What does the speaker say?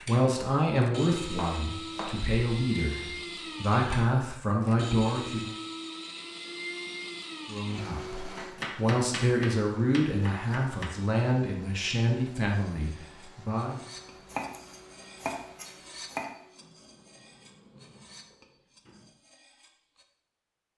Whilst I am worth one to pale reader, thy path from thy door to grown up. Whilst there is a rood and a half of land in the Shandy family, but